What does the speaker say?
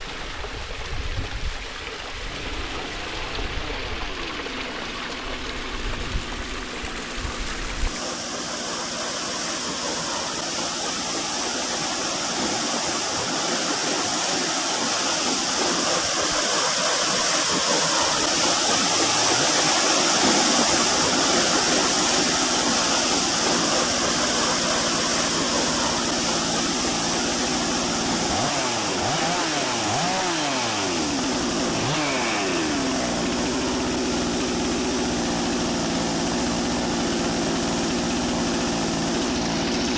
(no speech)